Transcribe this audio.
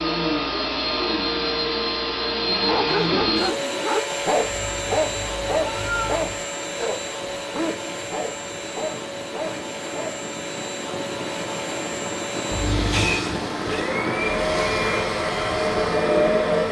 (no speech)